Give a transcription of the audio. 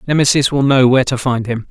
Nemesis will know where to find him.